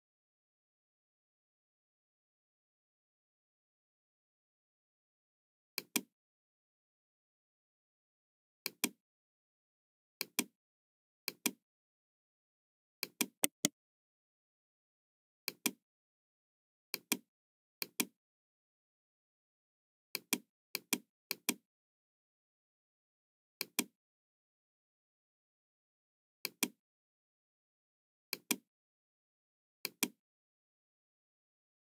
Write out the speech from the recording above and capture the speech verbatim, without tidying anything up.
(no speech)